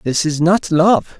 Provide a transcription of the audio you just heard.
This is not love.